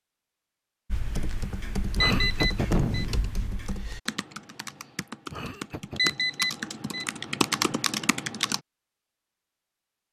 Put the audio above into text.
(no speech)